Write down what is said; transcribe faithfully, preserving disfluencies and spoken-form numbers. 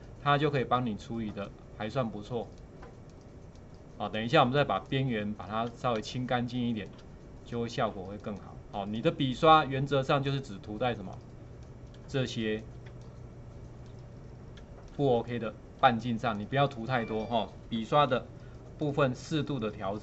它就可以帮你处理的还算不错。好，等一下我们再把边缘把它稍微清干净一点，就会效果会更好。好，你的笔刷原则上就是只涂在什么这些不 OK 的半径上，你不要涂太多哈。笔刷的部分适度的调整。